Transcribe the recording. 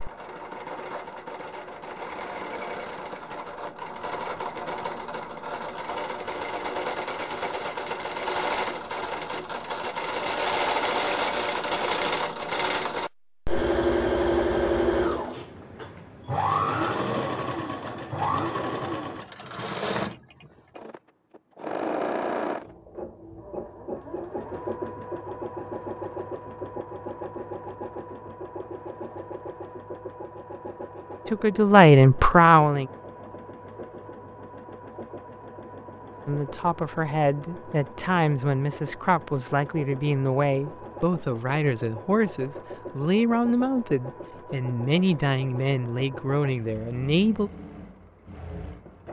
Took a delight in prowling on the top of her head at times when Mrs. Krupp was likely to be in the way. Both the riders and horses lay round the mountain, and many dying men lay groaning there, unable